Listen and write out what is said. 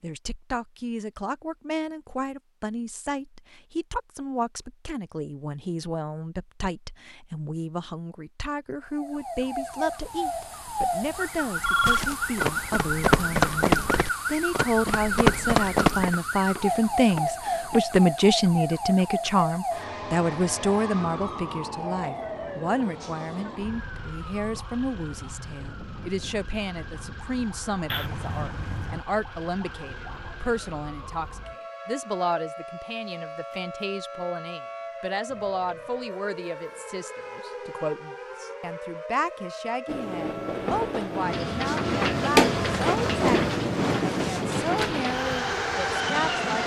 There's Tick-Tock, he's a clockwork man and quite a funny sight. He talks and walks mechanically when he's wound up tight. And we've a hungry tiger who would babies love to eat, but never does because he's feeding others pound of meat. Then he told how he had set out to find the 5 different things which the magician needed to make a charm that would restore the marble figures to life. One requirement being 3 hairs from a woozy's tail. It is Chopin at the supreme summit of his art, an art alembicated, personal and intoxicating. This ballade is the companion of the Fantaisie Polonaise, but as a ballade fully worthy of its sisters, to quote Yeats. And threw back his shaggy head, opened wide his mouth, and laughed so tightly and so merrily that scraps like